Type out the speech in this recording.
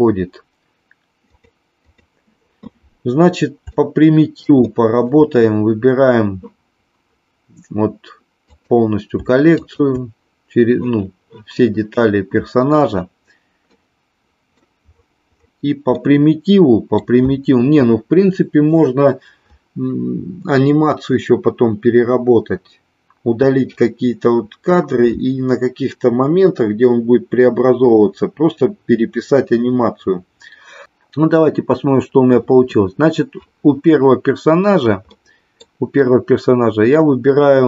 происходит. Значит, по примитиву поработаем, выбираем вот полностью коллекцию, все детали персонажа. И по примитиву, в принципе, можно анимацию еще потом переработать, удалить какие-то вот кадры и на каких-то моментах, где он будет преобразовываться, просто переписать анимацию. Ну, давайте посмотрим, что у меня получилось. Значит, у первого персонажа я выбираю